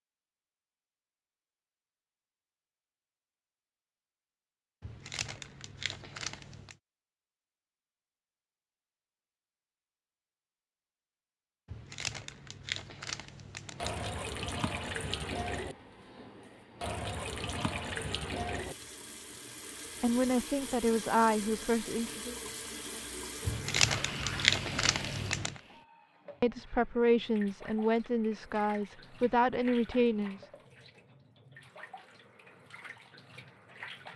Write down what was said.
And when I think that it was I who first introduced made his preparations and went in disguise without any retainers.